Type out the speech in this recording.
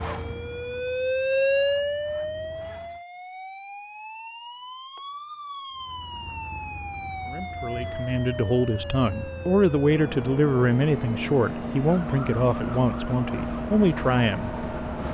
Peremporily commanded to hold his tongue. Order the waiter to deliver him anything short. He won't drink it off at once, won't he? Only try him.